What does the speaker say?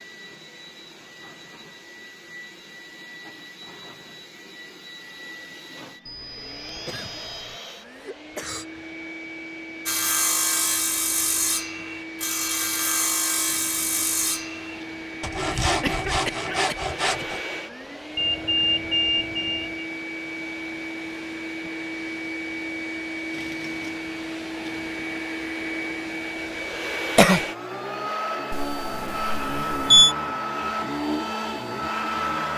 (no speech)